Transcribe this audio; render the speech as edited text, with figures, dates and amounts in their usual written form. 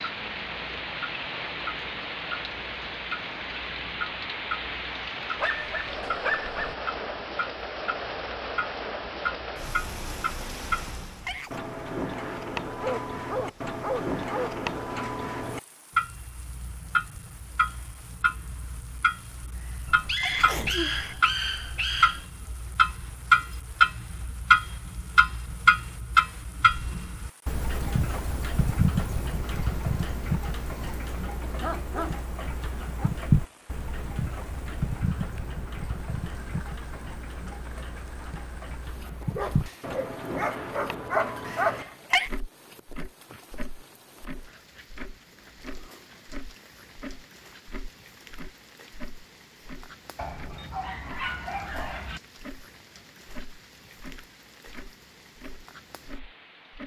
(no speech)